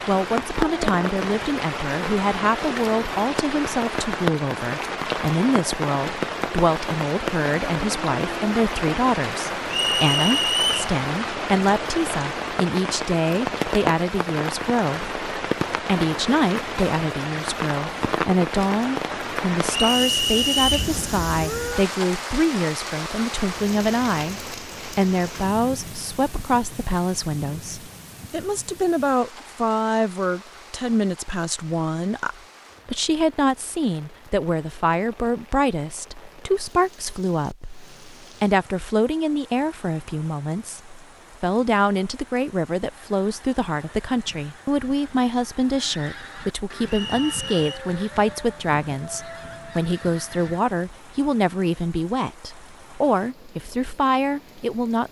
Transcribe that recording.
Well, once upon a time there lived an emperor who had half the world all to himself to rule over, and in this world dwelt an old herd and his wife and their 3 daughters, Anna, Stana, and Laptisa. In each day they added a year's growth, and each night they added a year's growth, and at dawn, when the stars faded out of the sky, they grew 3 years' growth in the twinkling of an eye, and their boughs swept across the palace windows. It must have been about 5 or 10 minutes past 1. But she had not seen that where the fire burnt brightest, 2 sparks flew up, and after floating in the air for a few moments, fell down into the great river that flows through the heart of the country. I would weave my husband a shirt which will keep him unscathed when he fights with dragons. When he goes through water, he will never even be wet. Or, if through fire, it will not